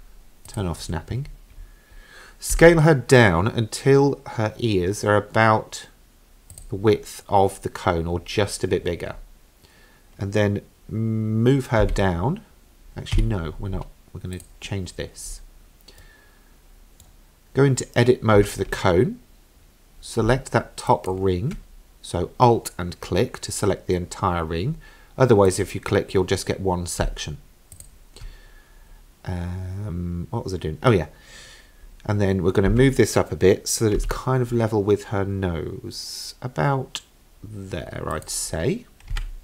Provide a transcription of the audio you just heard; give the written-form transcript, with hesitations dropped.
Turn off snapping. Scale her down until her ears are about the width of the cone or just a bit bigger. And then move her down. Actually, no, we're not. We're going to change this. Go into edit mode for the cone. Select that top ring. So Alt and click to select the entire ring. Otherwise, if you click, you'll just get one section. What was I doing? Oh yeah. And then we're going to move this up a bit so that it's kind of level with her nose. About there, I'd say.